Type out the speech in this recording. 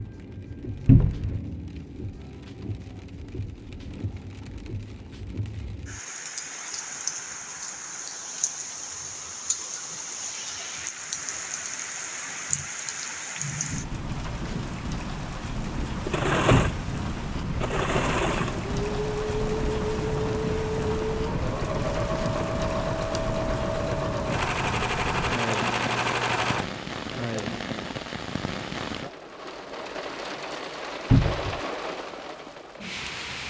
(no speech)